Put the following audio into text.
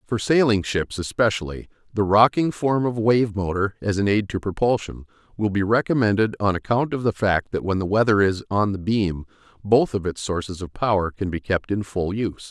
For sailing ships especially, the rocking form of wave motor as an aid to propulsion will be recommended on account of the fact that when the weather is on the beam, both of its sources of power can be kept in full use.